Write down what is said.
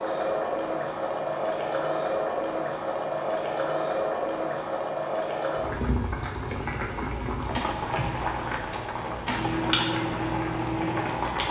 (no speech)